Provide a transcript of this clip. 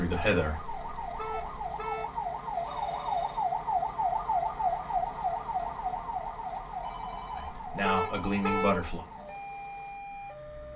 the header. Now a gleaming butterfly.